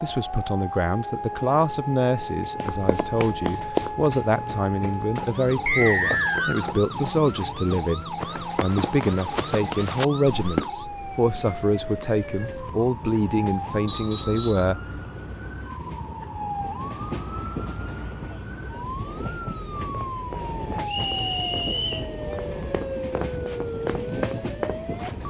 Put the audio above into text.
This was put on the ground that the class of nurses, as I have told you, was at that time in England a very poor one. It was built for soldiers to live in, and was big enough to take in whole regiments. Poor sufferers were taken, all bleeding and fainting as they were,